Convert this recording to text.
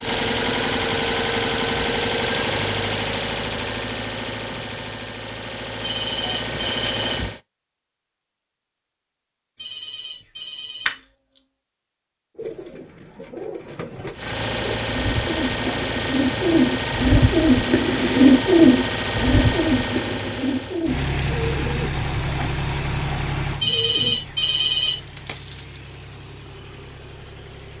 (no speech)